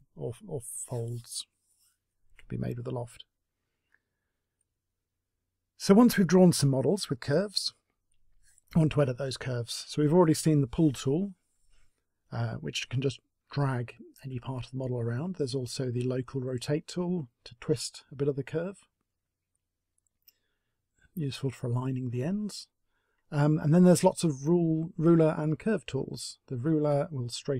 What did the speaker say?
or folds can be made with the loft. So once we've drawn some models with curves, I want to edit those curves. So we've already seen the pull tool, which can just drag any part of the model around. There's also the local rotate tool to twist a bit of the curve, useful for aligning the ends. And then there's lots of ruler and curve tools. The ruler will straighten